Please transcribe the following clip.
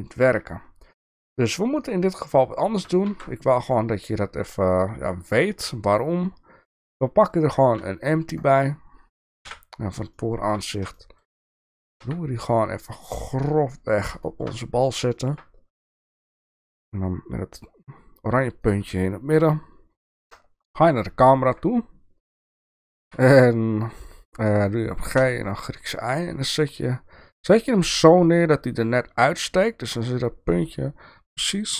niet werken. Dus we moeten in dit geval wat anders doen. Ik wil gewoon dat je dat even weet. Waarom? We pakken er gewoon een empty bij. En van het vooraanzicht doen we die gewoon even grofweg op onze bal zetten. En dan met het oranje puntje in het midden. Ga je naar de camera toe. En doe je op G en dan Griekse I. En dan zet je hem zo neer dat hij er net uitsteekt. Dus dan zit dat puntje precies